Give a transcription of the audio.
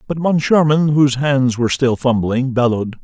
But Moncharmin, whose hands were still fumbling, bellowed,